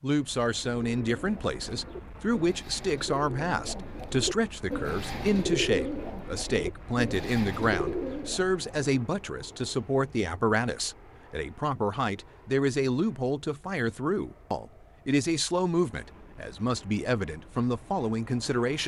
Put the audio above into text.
Loops are sewn in different places through which sticks are passed to stretch the curves into shape. A stake planted in the ground serves as a buttress to support the apparatus. At a proper height, there is a loophole to fire through. It is a slow movement, as must be evident from the following considerations.